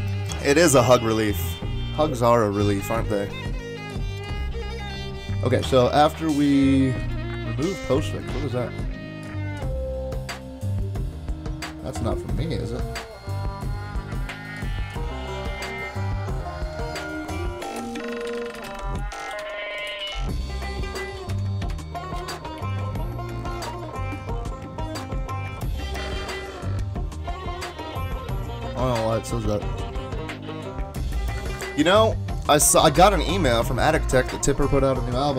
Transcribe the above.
It is a hug relief. Hugs are a relief, aren't they? Okay, so after we remove postfix, what is that? That's not for me, is it? I don't know why it says that. You know, I got an email from Addict Tech that Tipper put out a new album.